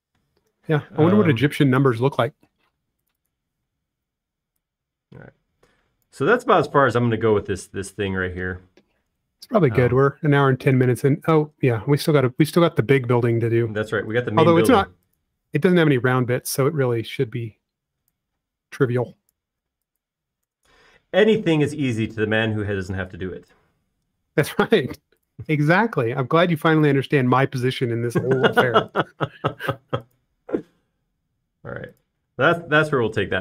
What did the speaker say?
Yeah, I wonder what Egyptian numbers look like. All right. So that's about as far as I'm going to go with this thing right here. It's probably good. We're an hour and 10 minutes in. Oh yeah, we still got the big building to do. That's right. We got the main building. It doesn't have any round bits, so it really should be trivial. Anything is easy to the man who doesn't have to do it. That's right. Exactly. I'm glad you finally understand my position in this whole affair. All right. That's where we'll take that.